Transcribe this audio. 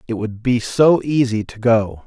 It would be so easy to go.